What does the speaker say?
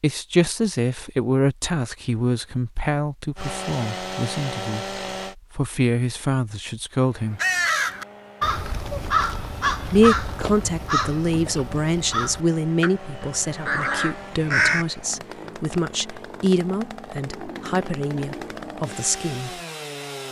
It's just as if it were a task he was compelled to perform this interview, for fear his father should scold him. Mere contact with the leaves or branches will in many people set up an acute dermatitis, with much edema and hyperemia of the skin.